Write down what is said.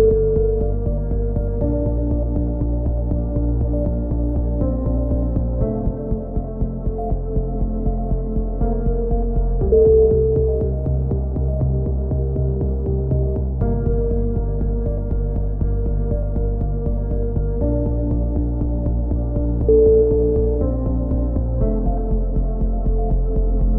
(no speech)